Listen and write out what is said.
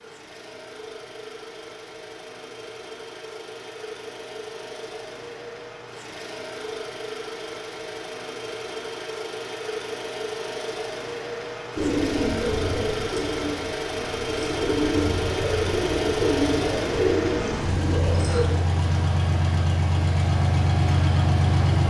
(no speech)